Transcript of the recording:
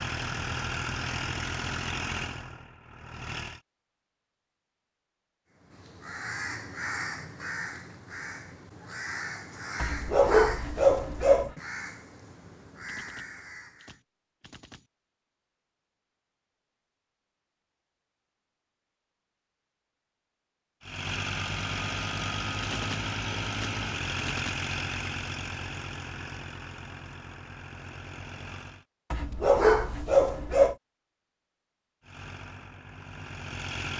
(no speech)